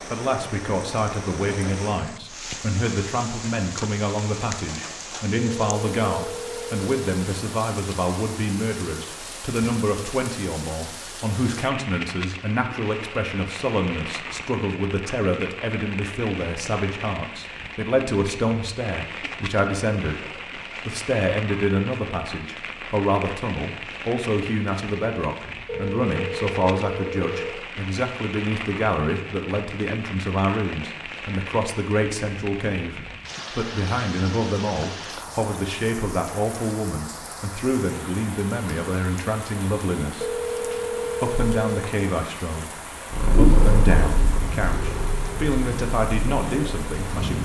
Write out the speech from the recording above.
At last we caught sight of the waving headlights, and heard the tramp of men coming along the passage, and in filed the guard, and with them the survivors of our would-be murderers, to the number of 20 or more, on whose countenances a natural expression of sullenness struggled with the terror that evidently filled their savage hearts. It led to a stone stair, which I descended. The stair ended in another passage, or rather tunnel, also hewn out of the bedrock, and running, so far as I could judge, exactly beneath the gallery that led to the entrance of our rooms, and across the great central cave. But behind and above them all hovered the shape of that awful woman, and through them gleamed the memory of her entrancing loveliness. Up and down the cave I strode, up and down the couch, feeling that if I did not do something, I should